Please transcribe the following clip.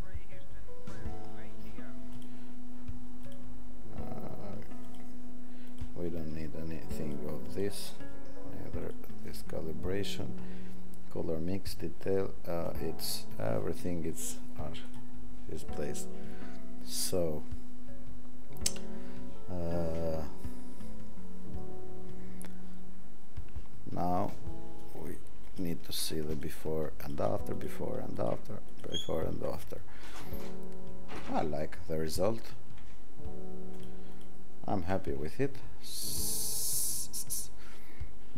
We don't need anything of this, neither this calibration, color mix, detail, it's everything is on this place. So now we need to see the before and after, before and after, before and after. I like the result. I'm happy with it.